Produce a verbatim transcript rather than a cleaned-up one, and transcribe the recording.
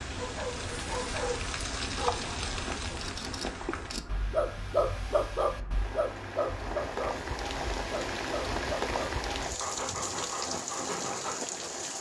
(no speech)